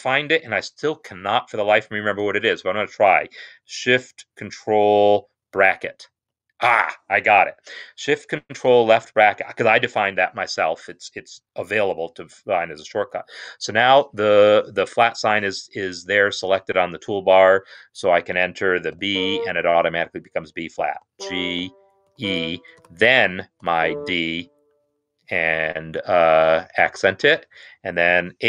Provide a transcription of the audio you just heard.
find it, and I still cannot for the life of me remember what it is, but I'm going to try. Shift, Control, bracket. I got it. Shift, Control, left bracket, because I defined that myself. It's available to find as a shortcut. So now the flat sign is there selected on the toolbar, so I can enter the B, and it automatically becomes B flat. G, E, then my D, and accent it, and then